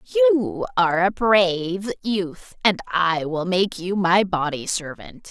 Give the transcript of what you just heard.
You are a brave youth, and I will make you my body servant.